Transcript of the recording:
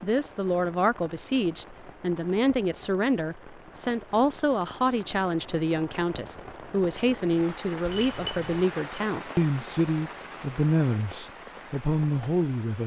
This the Lord of Arkle besieged, and demanding its surrender, sent also a haughty challenge to the young countess, who was hastening to the relief of her beleaguered town. In city of Benevolence, upon the holy river,